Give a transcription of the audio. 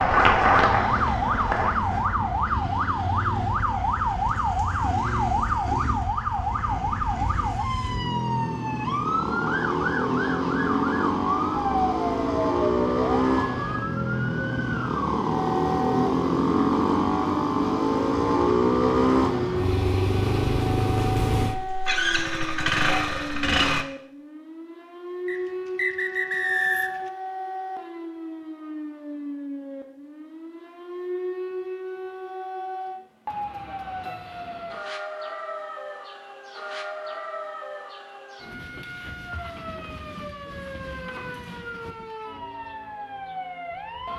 (no speech)